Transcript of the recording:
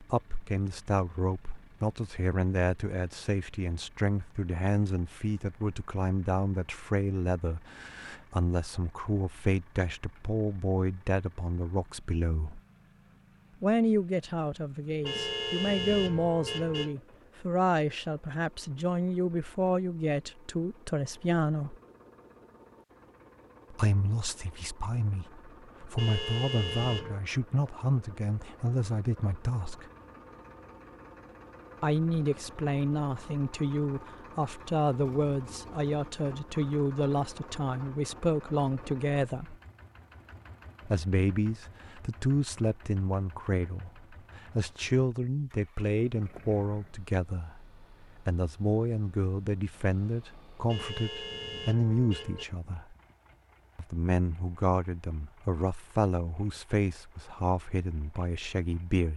Up came the stout rope, knotted here and there to add safety and strength to the hands and feet that were to climb down that frail ladder, unless some cruel fate dashed the poor boy dead upon the rocks below. When you get out of the gates, you may go more slowly, for I shall perhaps join you before you get to Torrespiano. I am lost if he spy me, for my father vowed I should not hunt again unless I did my task. I need explain nothing to you after the words I uttered to you the last time we spoke long together. As babies, the two slept in one cradle. As children, they played and quarreled together. And as boy and girl, they defended, comforted, and amused each other. Of the man who guarded them, a rough fellow whose face was half hidden by a shaggy beard.